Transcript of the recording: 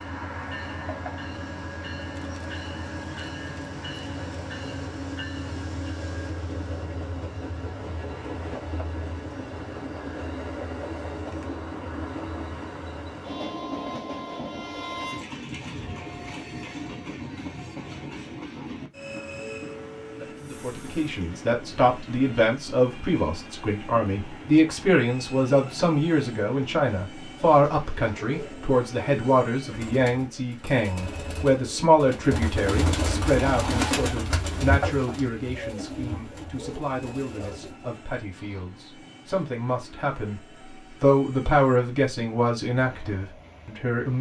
Fortifications that stopped the advance of Prevost's great army. The experience was of some years ago in China, far up country, towards the headwaters of the Yangtze Kiang, where the smaller tributaries spread out in a sort of natural irrigation scheme to supply the wilderness of paddy fields. Something must happen, though the power of guessing was inactive, and her